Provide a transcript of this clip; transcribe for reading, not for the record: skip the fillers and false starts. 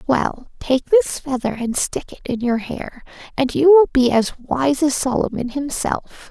Well, take this feather and stick it in your hair, and you will be as wise as Solomon himself."